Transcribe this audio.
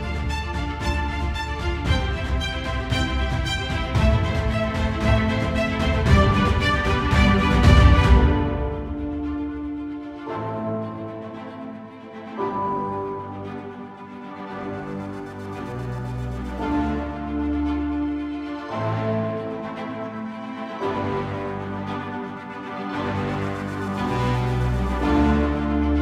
(no speech)